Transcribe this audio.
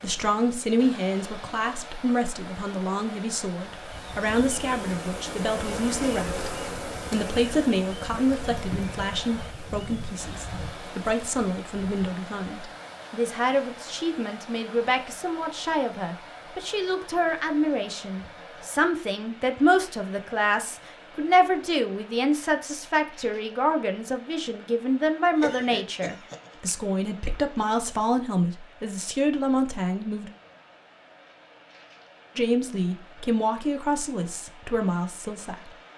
The strong, sinewy hands were clasped and rested upon the long, heavy sword, around the scabbard of which the belt was loosely wrapped, and the plates of mail cotton reflected in flashing, broken pieces, the bright sunlight from the window behind. This height of achievement made Rebecca somewhat shy of her, but she looked her admiration, something that most of the class could never do with the unsatisfactory organs of vision given them by Mother Nature. Gascoigne had picked up Myles' fallen helmet as the Sieur de la Montaigne moved. James Lee came walking across the lists to where Myles still sat.